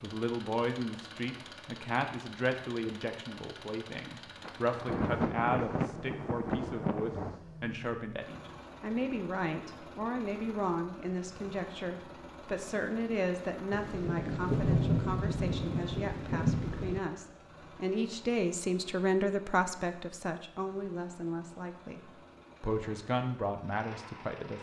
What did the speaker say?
For the little boys in the street, a cat is a dreadfully objectionable plaything, roughly cut out of a stick or a piece of wood and sharpened edged. I may be right, or I may be wrong in this conjecture, but certain it is that nothing like confidential conversation has yet passed between us, and each day seems to render the prospect of such only less and less likely. Poacher's gun brought matters to quite a difference.